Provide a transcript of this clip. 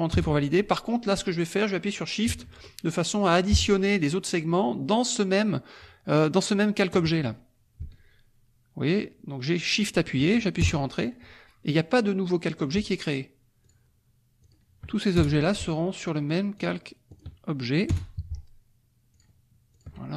rentrer pour valider. Par contre, là, ce que je vais faire, je vais appuyer sur Shift de façon à additionner les autres segments dans ce même calque objet là. Vous voyez, donc j'ai Shift appuyé, j'appuie sur Entrée, et il n'y a pas de nouveau calque objet qui est créé. Tous ces objets là seront sur le même calque objet.